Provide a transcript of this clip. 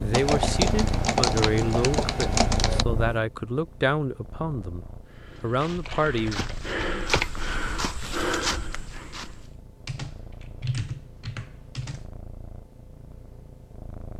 They were seated under a low cliff, so that I could look down upon them. Around the party